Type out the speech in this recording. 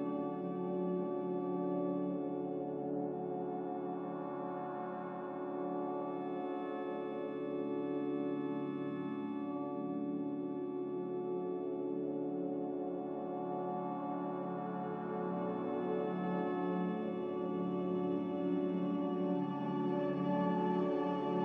(no speech)